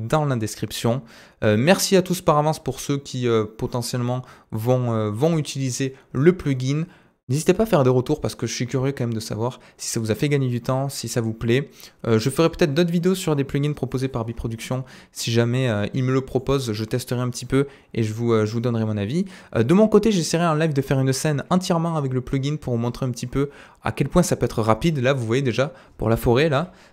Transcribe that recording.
dans la description. Merci à tous par avance pour ceux qui potentiellement vont utiliser le plugin. N'hésitez pas à faire des retours parce que je suis curieux quand même de savoir si ça vous a fait gagner du temps, si ça vous plaît. Je ferai peut-être d'autres vidéos sur des plugins proposés par Biproduction. Si jamais ils me le proposent, je testerai un petit peu et je vous donnerai mon avis. De mon côté, j'essaierai en live de faire une scène entièrement avec le plugin pour vous montrer un petit peu à quel point ça peut être rapide. Là, vous voyez déjà, pour la forêt, là,